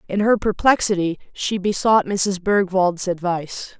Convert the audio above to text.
In her perplexity, she besought Mrs. Bergwald's advice.